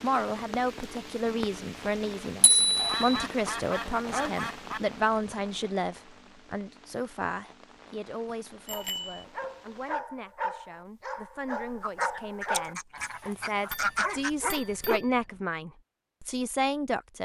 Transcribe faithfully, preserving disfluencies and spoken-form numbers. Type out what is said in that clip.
Morrow had no particular reason for uneasiness. Monte Cristo had promised him that Valentine should live, and so far he had always fulfilled his word. And when its neck was shown, the thundering voice came again and said, "Do you see this great neck of mine?" "So you're saying, Doctor,